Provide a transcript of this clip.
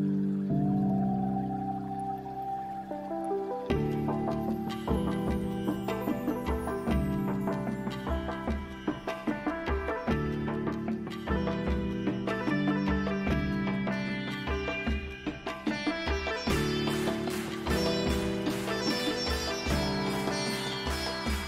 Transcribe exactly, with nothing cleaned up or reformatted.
(no speech)